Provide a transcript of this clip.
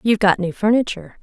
You've got new furniture.